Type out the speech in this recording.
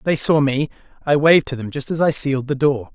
They saw me. I waved to them just as I sealed the door.